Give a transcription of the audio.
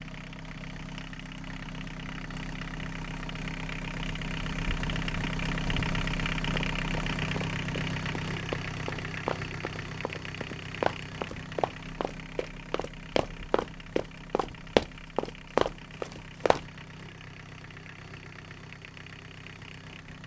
(no speech)